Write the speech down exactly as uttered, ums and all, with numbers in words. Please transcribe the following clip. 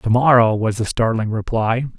Tomorrow, was the startling reply.